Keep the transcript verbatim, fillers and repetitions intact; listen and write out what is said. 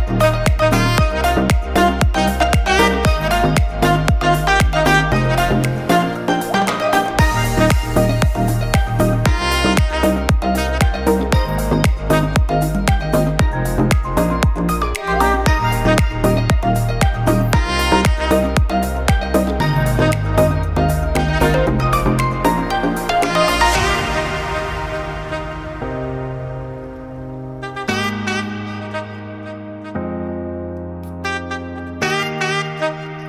(no speech)